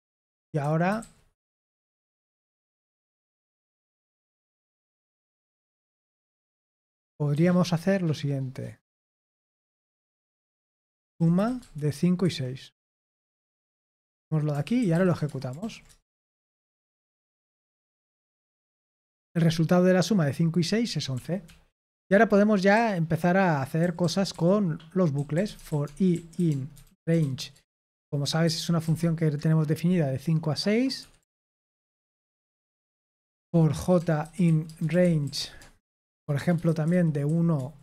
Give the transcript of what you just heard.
Y ahora... podríamos hacer lo siguiente. Suma de 5 y 6. Hacemos lo de aquí y ahora lo ejecutamos. El resultado de la suma de 5 y 6 es 11. Y ahora podemos ya empezar a hacer cosas con los bucles. For i in range. Como sabes, es una función que tenemos definida de 5 a 6. For j in range, por ejemplo, también de 1